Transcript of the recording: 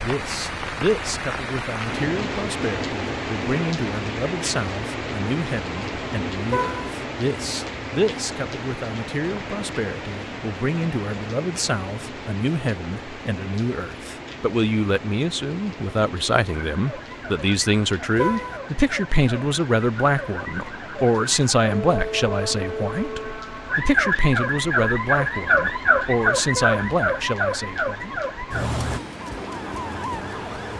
This, coupled with our material prosperity, will bring into our beloved South a new heaven and a new earth. This, coupled with our material prosperity, will bring into our beloved South a new heaven and a new earth. But will you let me assume, without reciting them, that these things are true? The picture painted was a rather black one. Or, since I am black, shall I say white? The picture painted was a rather black one. Or, since I am black, shall I say white?